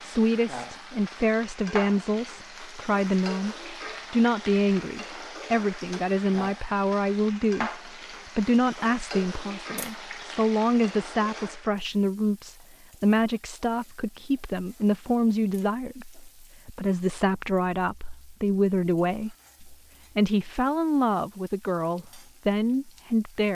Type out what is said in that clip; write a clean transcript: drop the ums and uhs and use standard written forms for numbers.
"Sweetest and fairest of damsels," cried the gnome, "do not be angry. Everything that is in my power I will do, but do not ask the impossible. So long as the sap was fresh in the roots, the magic stuff could keep them in the forms you desired. But as the sap dried up, they withered away." And he fell in love with a girl then and there.